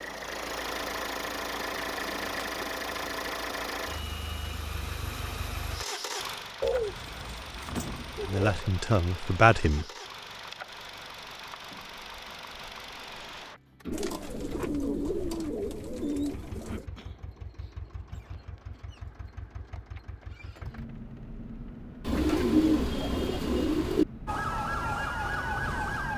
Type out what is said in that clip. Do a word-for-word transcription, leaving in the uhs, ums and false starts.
In the Latin tongue, forbade him.